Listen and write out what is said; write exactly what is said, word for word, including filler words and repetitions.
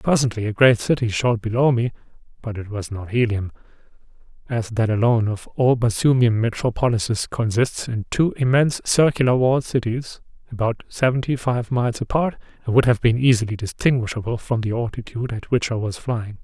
Possibly a great city shot below me, but it was not Helium, as that alone of all Barsoomian metropolises consists in two immense circular walled cities, about seventy-five miles apart, and would have been easily distinguishable from the altitude at which I was flying.